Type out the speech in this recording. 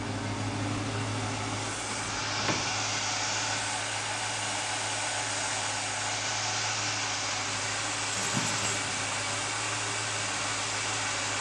(no speech)